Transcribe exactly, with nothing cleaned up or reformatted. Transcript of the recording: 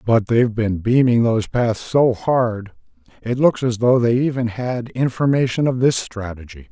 But they've been beaming those paths so hard, it looks as though they even had information of this strategy.